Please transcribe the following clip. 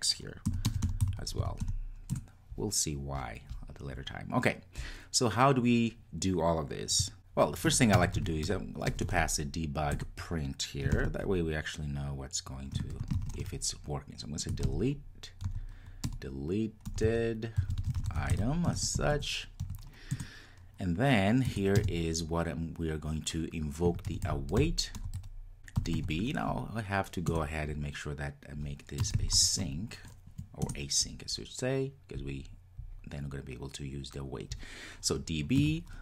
x here as well. We'll see why at a later time. Okay, so how do we do all of this? Well, the first thing I like to do is I like to pass a debug print here. That way we actually know what's going to, if it's working. So I'm going to say deleted item as such. And then here is what we are going to invoke the await DB. Now I have to go ahead and make sure that I make this a sync, or async I should say, because then we're going to be able to use the await. So DB